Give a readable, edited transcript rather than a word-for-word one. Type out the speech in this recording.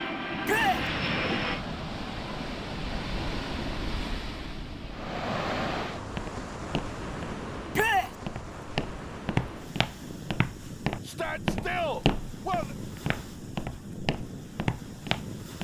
Stand still! Well...